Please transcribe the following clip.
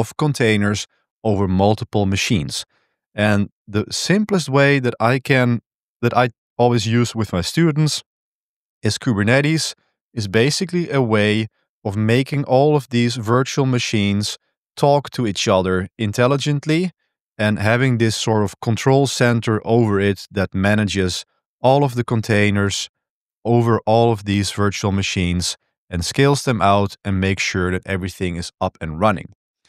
of containers over multiple machines. And the simplest way that I always use with my students is Kubernetes is basically a way of making all of these virtual machines talk to each other intelligently and having this sort of control center over it that manages all of the containers over all of these virtual machines and scales them out and makes sure that everything is up and running.